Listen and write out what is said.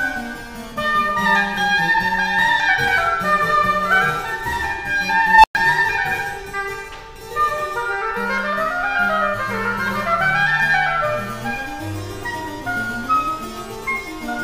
(no speech)